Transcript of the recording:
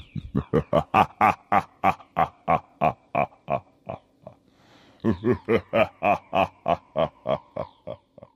(no speech)